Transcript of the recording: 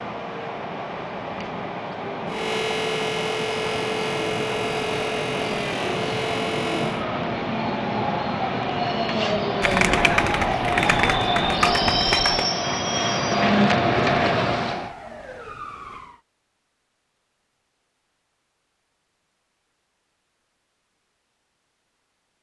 (no speech)